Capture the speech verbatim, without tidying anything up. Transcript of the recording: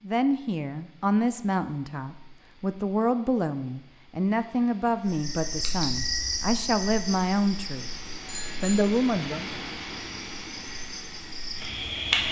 Then here, on this mountain top, with the world below me, and nothing above me but the sun, I shall live my own truth. When the woman went